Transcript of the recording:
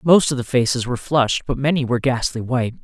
Most of the faces were flushed, but many were ghastly white.